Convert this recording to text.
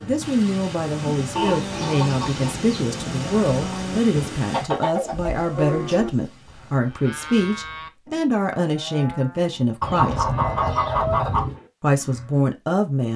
This renewal by the Holy Spirit may not be conspicuous to the world, but it is patent to us by our better judgment, our improved speech, and our unashamed confession of Christ. Christ was born of man